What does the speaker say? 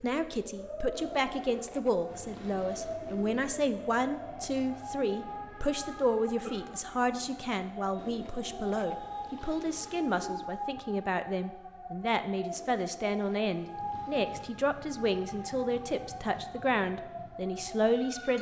"Now, Kitty, put your back against the wall," said Lois, "and when I say 1, 2, 3, push the door with your feet as hard as you can while we push below." He pulled his skin muscles by thinking about them, and that made his feathers stand on end. Next he dropped his wings until their tips touched the ground. Then he slowly spread